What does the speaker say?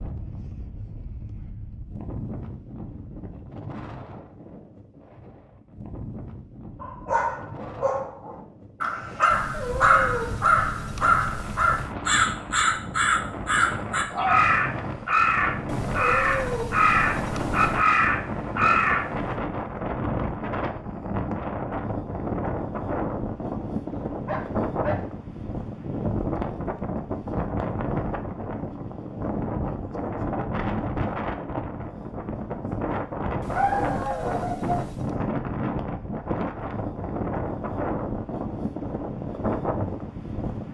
(no speech)